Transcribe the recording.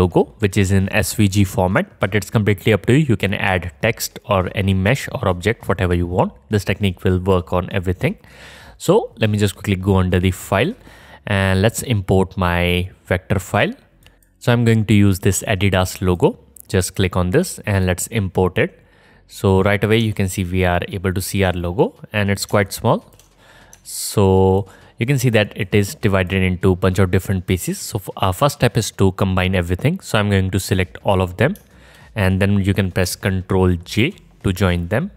logo, which is in SVG format, but it's completely up to you. You can add text or any mesh or object, whatever you want. This technique will work on everything. So let me just quickly go under the file and let's import my vector file. So I'm going to use this Adidas logo. Just click on this and let's import it. So right away you can see we are able to see our logo and it's quite small. So you can see that it is divided into a bunch of different pieces. So our first step is to combine everything. So I'm going to select all of them and then you can press Ctrl J to join them.